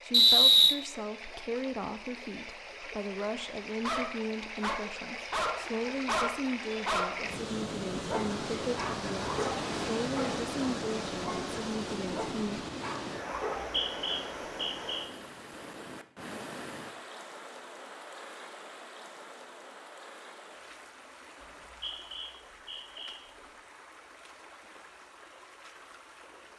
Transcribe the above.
She felt herself carried off her feet by the rush of insignificant impressions, slowly disengaging its significance from the thicket of rocks, slowly disengaging its significance from the